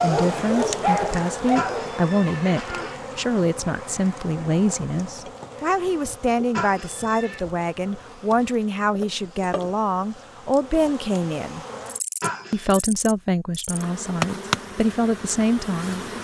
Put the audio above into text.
Indifference? Incapacity? I won't admit. Surely it's not simply laziness. While he was standing by the side of the wagon, wondering how he should get along, old Ben came in. He felt himself vanquished on all sides, but he felt at the same time